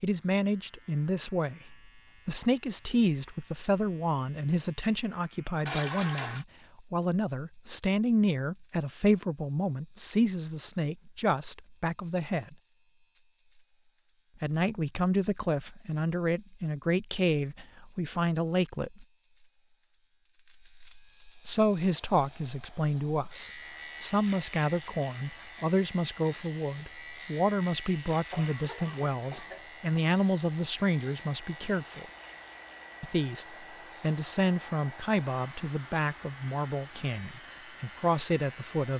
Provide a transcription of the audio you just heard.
It is managed in this way. The snake is teased with the feather wand and his attention occupied by one man, while another, standing near, at a favorable moment seizes the snake just back of the head. At night we come to the cliff, and under it, in a great cave, we find a lakelet. So his talk is explained to us. Some must gather corn, others must go for wood, water must be brought from the distant wells, and the animals of the strangers must be cared for. Northeast, and descend from Kaibab to the back of Marble Canyon, and cross it at the foot of